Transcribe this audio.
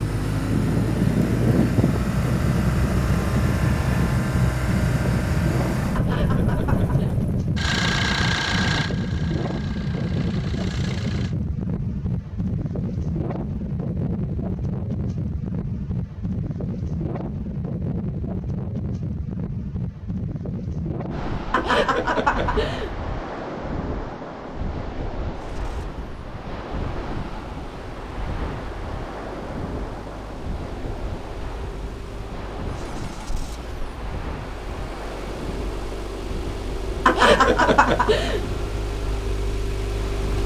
(no speech)